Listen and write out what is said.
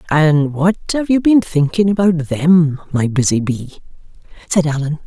"And what have you been thinking about them, my busy bee?" said Alan,